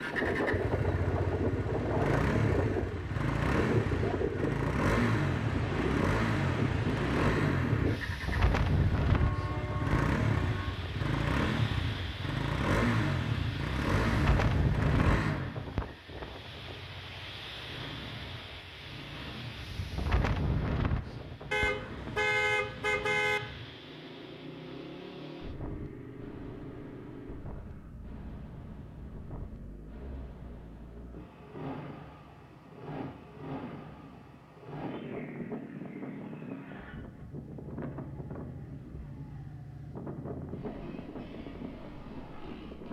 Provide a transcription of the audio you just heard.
(no speech)